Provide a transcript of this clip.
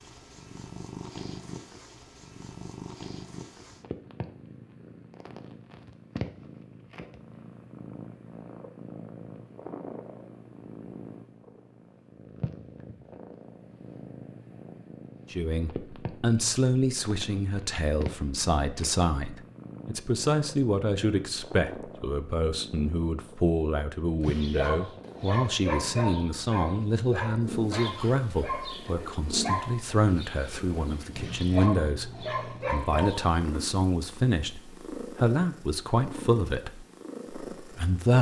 Chewing and slowly swishing her tail from side to side. It's precisely what I should expect of a person who would fall out of a window. While she was singing the song, little handfuls of gravel were constantly thrown at her through one of the kitchen windows, and by the time the song was finished, her lap was quite full of it. And